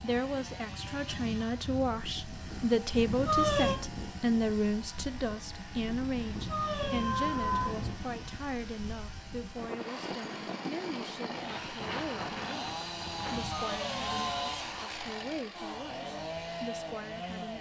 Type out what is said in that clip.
There was extra china to wash, the table to set, and the rooms to dust and arrange, and Janet was quite tired enough before it was done. Milly should have her way for once. The Squire hadn't asked her way for once. The Squire hadn't